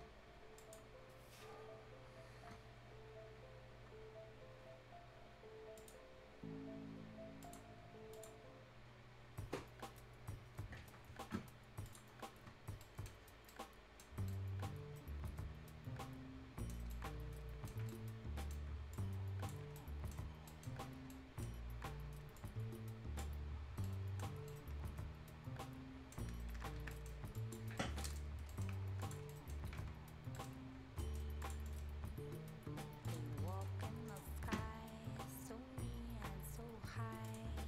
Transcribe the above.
Walk in the sky, so near and so high.